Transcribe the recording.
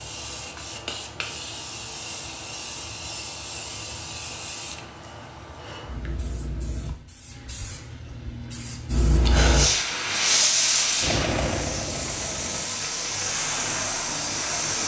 (no speech)